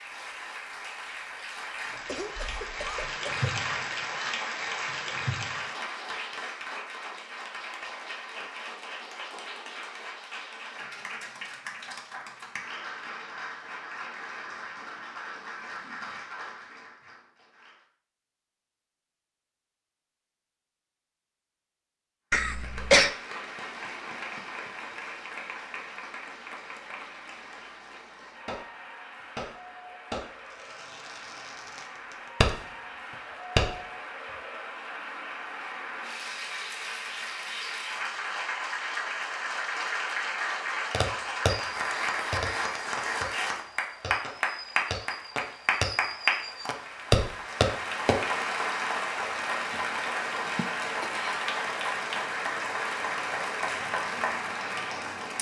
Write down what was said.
(no speech)